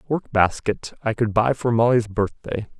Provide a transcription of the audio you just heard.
work basket I could buy for Molly's birthday.